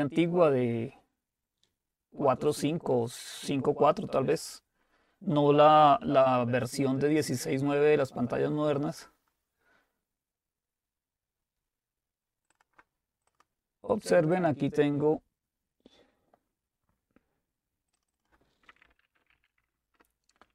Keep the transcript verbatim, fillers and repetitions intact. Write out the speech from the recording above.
antigua de cuatro cinco, cinco cuatro tal vez, no la, la versión de dieciséis nueve de las pantallas modernas. Observen, aquí tengo